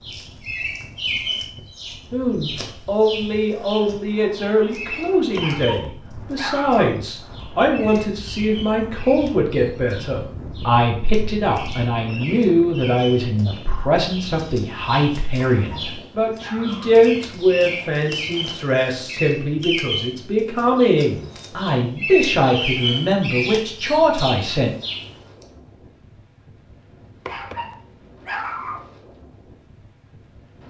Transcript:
Only it's early closing day. Besides, I wanted to see if my cold would get better. I picked it up and I knew that I was in the presence of the Hyperion. But you don't wear fancy dress simply because it's becoming. I wish I could remember which chart I sent.